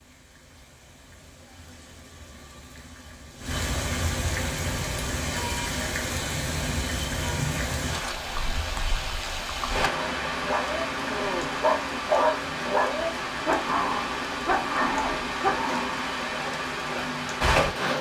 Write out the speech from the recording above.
(no speech)